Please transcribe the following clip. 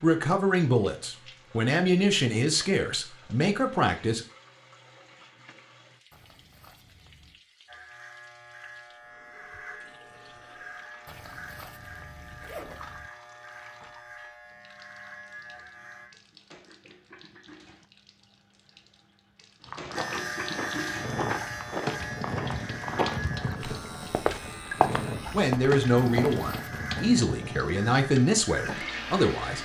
Recovering bullets. When ammunition is scarce, make a practice when there is no real one. Easily carry a knife in this way. Otherwise,